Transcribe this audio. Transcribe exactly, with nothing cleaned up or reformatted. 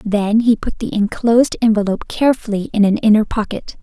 Then he put the enclosed envelope carefully in an inner pocket.